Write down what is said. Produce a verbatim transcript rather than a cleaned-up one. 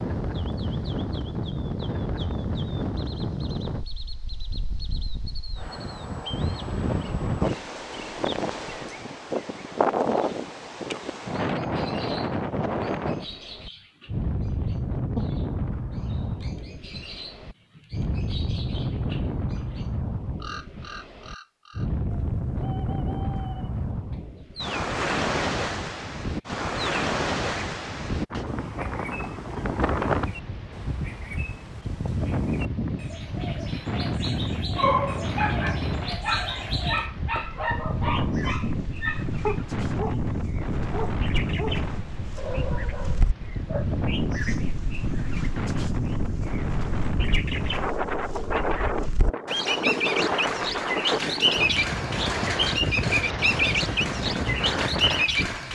(no speech)